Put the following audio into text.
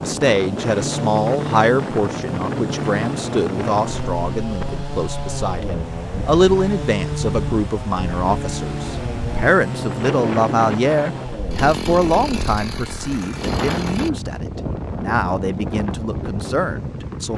The stage had a small, higher portion on which Graham stood with Ostrog and Lincoln close beside him, a little in advance of a group of minor officers. Parents of little La Valliere have for a long time perceived and been amused at it. Now they begin to look concerned. So